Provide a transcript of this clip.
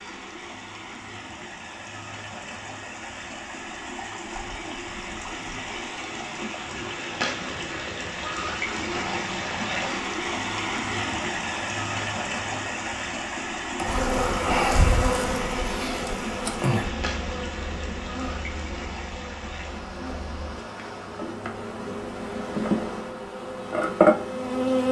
(no speech)